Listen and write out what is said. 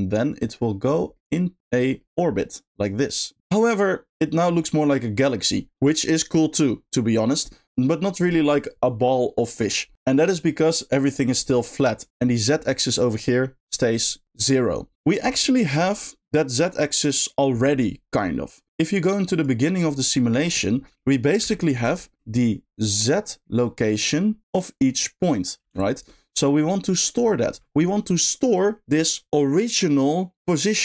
then it will go in a orbit like this. However, it now looks more like a galaxy, which is cool too, to be honest, but not really like a ball of fish. And that is because everything is still flat and the z-axis over here stays 0. We actually have that z-axis already, kind of. If you go into the beginning of the simulation, we basically have the z location of each point, right? So we want to store that. We want to store this original position.